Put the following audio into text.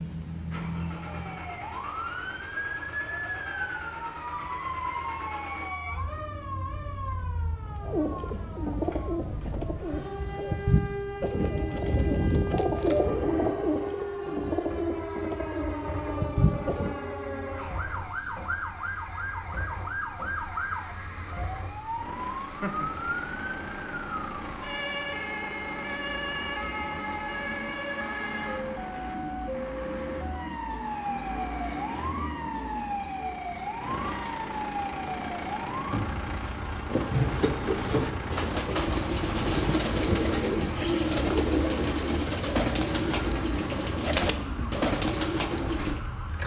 (no speech)